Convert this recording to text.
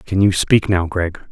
Can you speak now, Greg?